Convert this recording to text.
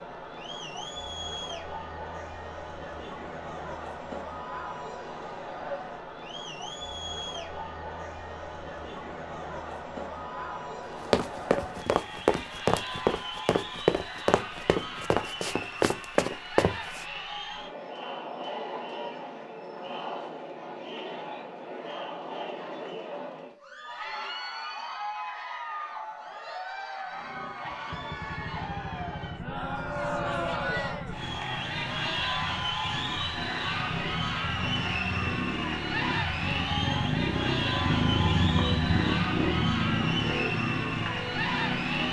(no speech)